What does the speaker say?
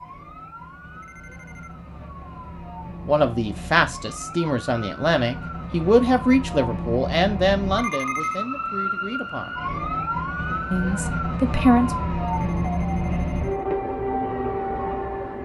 One of the fastest steamers on the Atlantic, he would have reached Liverpool and then London within the period agreed upon. The parents